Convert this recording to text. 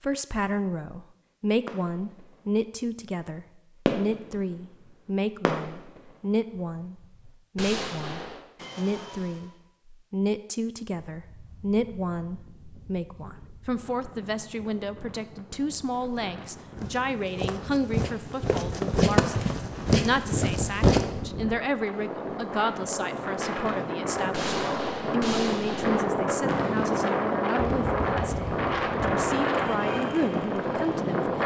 First pattern row, make 1, knit 2 together, knit 3, make 1, knit 1, make 1, knit 3, knit 2 together, knit 1, make 1. From forth the vestry window projected 2 small legs, gyrating, hungry for foothold with larceny, not to say sacrilege, in their every wriggle, a godless sight for a support of the establishment. Even among the matrons as they set the houses in order not only for God's day, but to receive the bride and groom who were to come to them from